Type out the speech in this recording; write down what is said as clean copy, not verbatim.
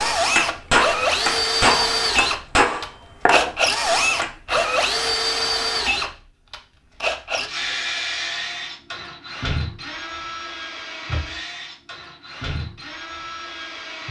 (no speech)